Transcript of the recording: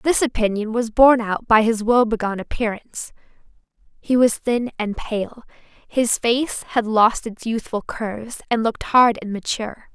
This opinion was borne out by his woebegone appearance. He was thin and pale. His face had lost its youthful curves and looked hard and mature.